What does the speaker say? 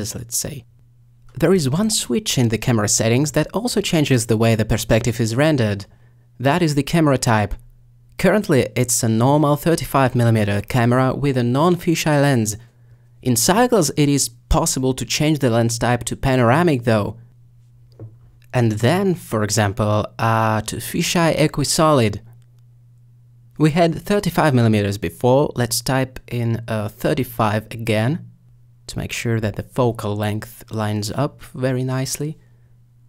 let's say. There is one switch in the camera settings that also changes the way the perspective is rendered. That is the camera type. Currently, it's a normal 35mm camera with a non-fisheye lens. In Cycles, it is possible to change the lens type to panoramic though. And then, for example, to fisheye equisolid. We had 35mm before, let's type in 35 again, to make sure that the focal length lines up very nicely.